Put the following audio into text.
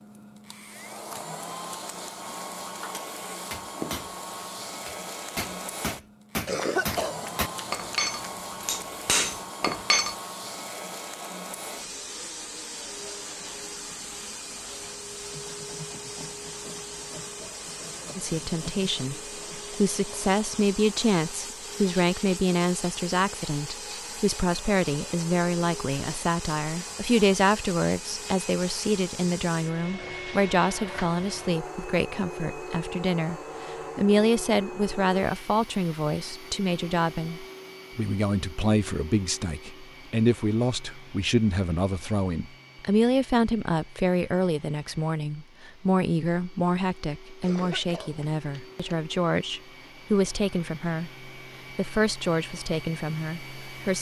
Of temptation, whose success may be a chance, whose rank may be an ancestor's accident, whose prosperity is very likely a satire. A few days afterwards, as they were seated in the drawing-room, where Jos had fallen asleep with great comfort after dinner, Amelia said with rather a faltering voice to Major Dobbin, "We were going to play for a big stake, and if we lost, we shouldn't have another throw-in." Amelia found him up very early the next morning, more eager, more hectic, and more shaky than ever. The picture of George, who was taken from her. The first George was taken from her. Her